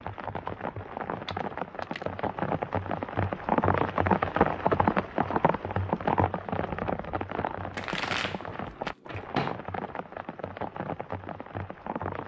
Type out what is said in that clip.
(no speech)